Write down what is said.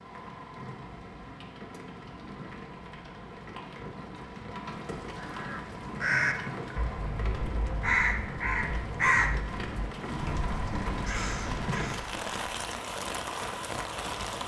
(no speech)